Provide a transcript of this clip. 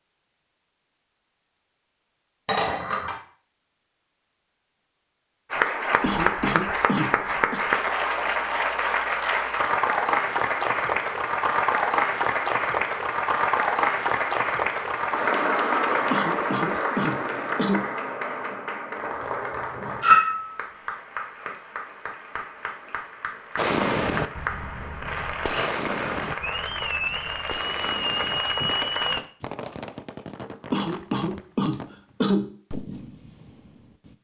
(no speech)